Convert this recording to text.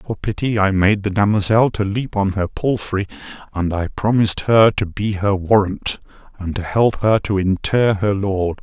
For pity I made the damosel to leap on her palfrey, and I promised her to be her warrant, and to help her to inter her lord.